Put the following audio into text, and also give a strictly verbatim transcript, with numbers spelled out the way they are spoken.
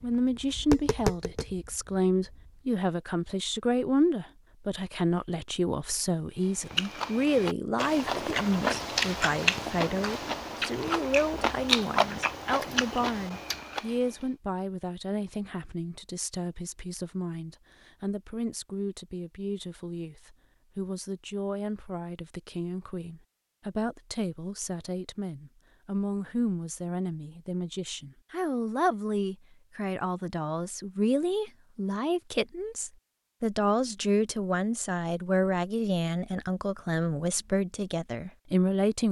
When the magician beheld it, he exclaimed, "You have accomplished a great wonder, but I cannot let you off so easily." "Really, live kittens," replied Fido. "Three little tiny ones, out in the barn." Years went by without anything happening to disturb his peace of mind, and the prince grew to be a beautiful youth, who was the joy and pride of the king and queen. About the table sat eight men, among whom was their enemy, the magician. "How lovely!" cried all the dolls. "Really? Live kittens?" The dolls drew to one side where Raggedy Ann and Uncle Clem whispered together. In relating